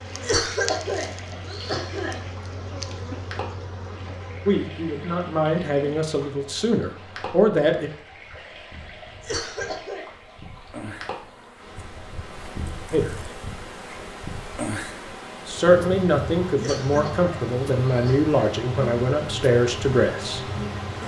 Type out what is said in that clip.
We would not mind having us a little sooner, or that it... Here. Certainly nothing could look more comfortable than my new lodging when I went upstairs to dress.